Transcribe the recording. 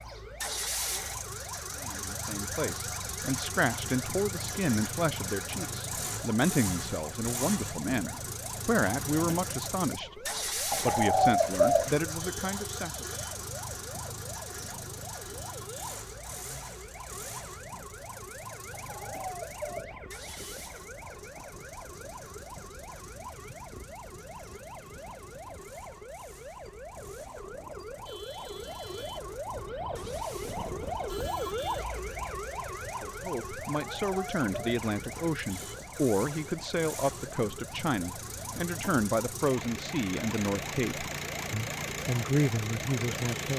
same place, and scratched and tore the skin and flesh of their cheeks, lamenting themselves in a wonderful manner, whereat we were much astonished. But we have since learned that it was a kind of sacrifice. Might so return to the Atlantic Ocean, or he could sail up the coast of China, and return by the frozen sea and the North Cape. And grieving that he was not there.